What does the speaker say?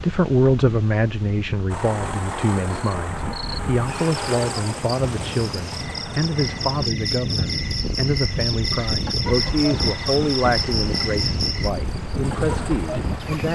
Different worlds of imagination revolved in the two men's minds. Theophilus Waldron thought of the children, and of his father the governor, and of the family pride. The Potees were wholly lacking in the graces of life, in prestige, and